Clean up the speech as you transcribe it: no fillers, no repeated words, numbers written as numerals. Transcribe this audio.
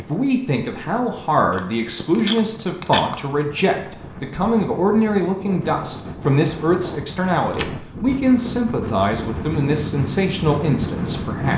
If we think of how hard the exclusionists have fought to reject the coming of ordinary-looking dust from this earth's externality, we can sympathize with them in this sensational instance, perhaps.